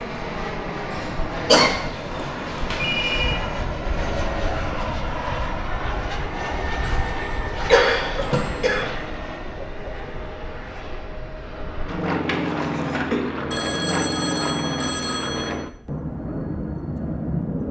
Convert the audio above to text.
(no speech)